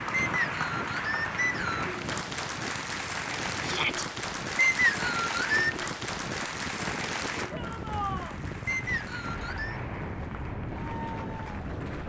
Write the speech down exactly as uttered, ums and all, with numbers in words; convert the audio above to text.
(no speech)